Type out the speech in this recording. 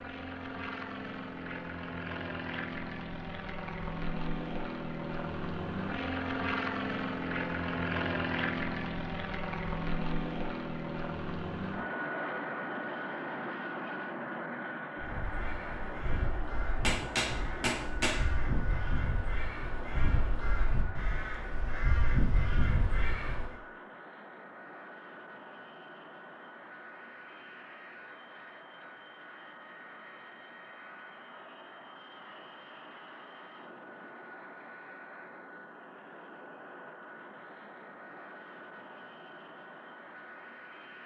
(no speech)